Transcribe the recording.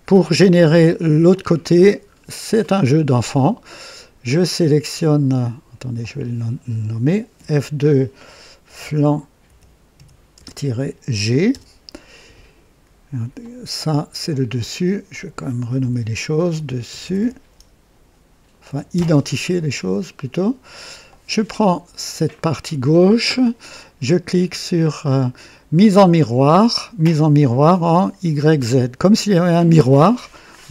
Pour générer l'autre côté, c'est un jeu d'enfant. Je sélectionne, attendez, je vais le nommer, F2 flanc-G. Ça, c'est le dessus. Je vais quand même renommer les choses. Dessus. Enfin, identifier les choses plutôt. Je prends cette partie gauche. Je clique sur mise en miroir en YZ. Comme s'il y avait un miroir.